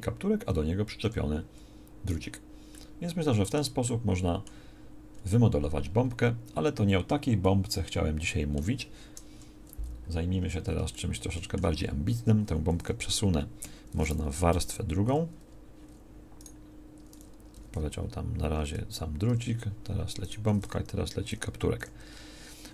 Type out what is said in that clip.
kapturek, a do niego przyczepiony drucik. Więc myślę, że w ten sposób można wymodelować bombkę, ale to nie o takiej bombce chciałem dzisiaj mówić. Zajmijmy się teraz czymś troszeczkę bardziej ambitnym. Tę bombkę przesunę może na warstwę drugą. Poleciał tam na razie sam drucik, teraz leci bombka i teraz leci kapturek.